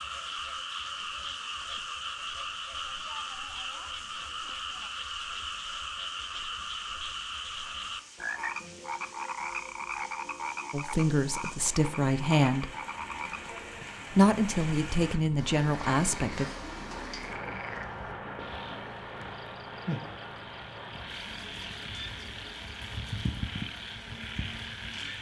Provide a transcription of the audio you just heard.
Fingers of the stiff right hand. Not until he had taken in the general aspect of